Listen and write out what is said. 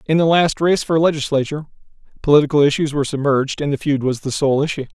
In the last race for legislature, political issues were submerged and the feud was the sole issue.